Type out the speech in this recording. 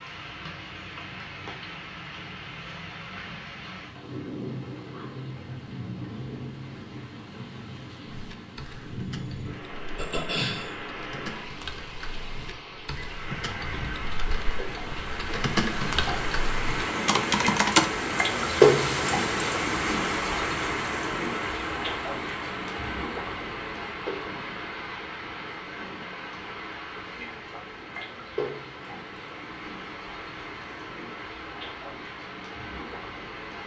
(no speech)